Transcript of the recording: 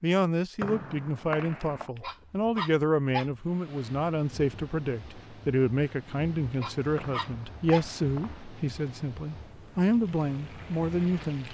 Beyond this, he looked dignified and thoughtful, and altogether a man of whom it was not unsafe to predict that he would make a kind and considerate husband. "Yes, Sue," he said simply. "I am to blame, more than you think.